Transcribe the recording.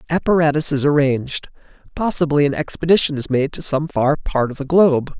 Apparatus is arranged. Possibly an expedition is made to some far part of the globe.